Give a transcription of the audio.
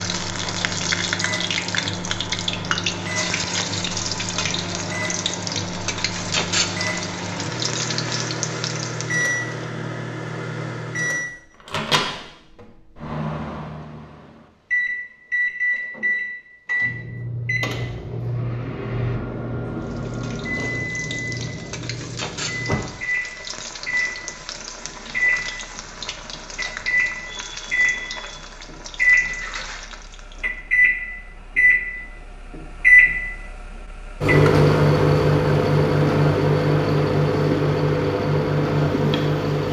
(no speech)